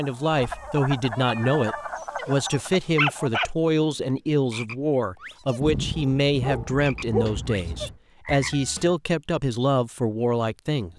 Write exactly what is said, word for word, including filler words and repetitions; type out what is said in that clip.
of life, though he did not know it, was to fit him for the toils and ills of war, of which he may have dreamt in those days, as he still kept up his love for warlike things.